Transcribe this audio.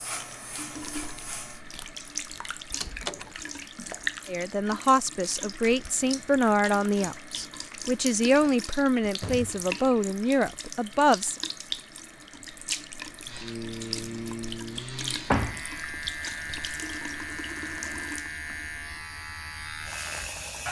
Than the Hospice of Great St. Bernard on the Alps, which is the only permanent place of abode in Europe above.